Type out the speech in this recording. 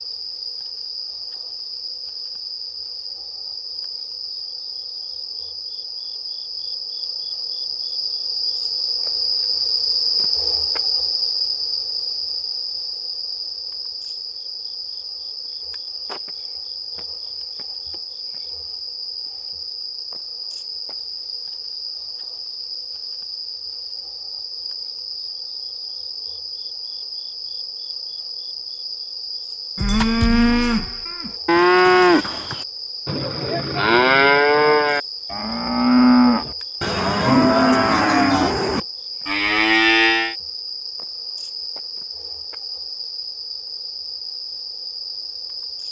(no speech)